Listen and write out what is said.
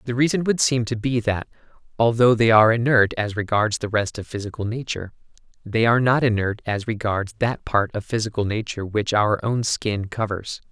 The reason would seem to be that, although they are inert as regards the rest of physical nature, they are not inert as regards that part of physical nature which our own skin covers.